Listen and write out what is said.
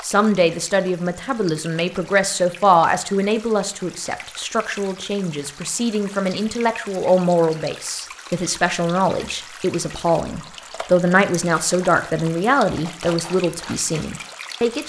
Someday the study of metabolism may progress so far as to enable us to accept structural changes proceeding from an intellectual or moral base. With his special knowledge, it was appalling, though the night was now so dark that in reality there was little to be seen. Take it